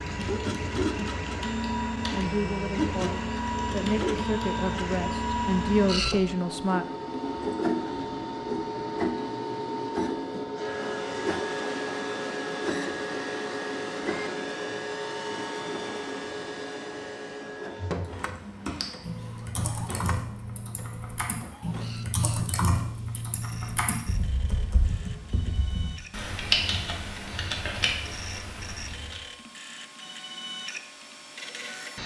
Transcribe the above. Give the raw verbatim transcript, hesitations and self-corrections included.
and do the little part that make the circuit of the rest, and Dio's occasional smile.